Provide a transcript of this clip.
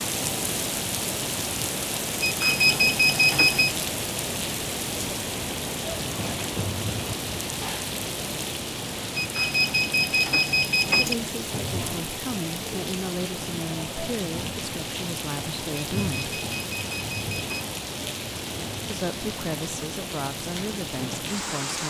Coming, but in the later Sumerian period, the structure was lavishly adorned. It was up through crevices of rocks on riverbanks and formed small